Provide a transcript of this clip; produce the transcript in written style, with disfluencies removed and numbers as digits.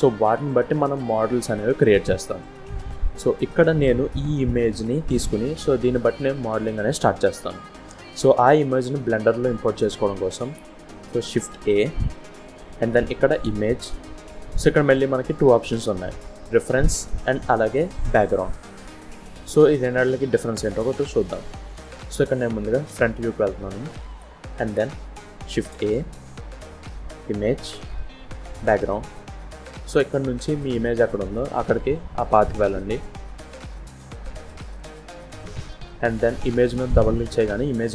So వాటిని బట్టి మనం మోడల్స్ అనేవి క్రియేట్ చేస్తాం. సో ఇక్కడ నేను ఈ ఇమేజ్ని తీసుకుని సో దీన్ని బట్టి నేను మోడలింగ్ అనేది స్టార్ట్ చేస్తాను. సో ఆ ఇమేజ్ని బ్లెండర్లో ఇంపోర్ట్ చేసుకోవడం కోసం so Shift A and then ఇక్కడ ఇమేజ్. సో ఇక్కడ మళ్ళీ మనకి 2 ఆప్షన్స్ ఉన్నాయి, రిఫరెన్స్ అండ్ అలాగే బ్యాక్గ్రౌండ్. సో ఈ రెండింటికి డిఫరెన్స్ ఏంటో ఒకటి చూద్దాం. సో ఇక్కడ నేను ముందుగా ఫ్రంట్ వ్యూకి వెళ్తున్నాను and then Shift A, image, background. So ఇక్కడ నుంచి మీ ఇమేజ్ ఎక్కడ ఉందో అక్కడికి ఆ పాత్కి వెళ్ళండి అండ్ దెన్ ఇమేజ్ మీద డబుల్ క్లిక్ చేయగానే ఇమేజ్